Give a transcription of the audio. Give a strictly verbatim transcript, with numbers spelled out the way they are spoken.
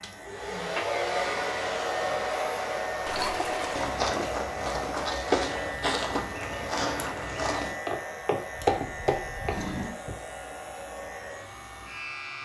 (no speech)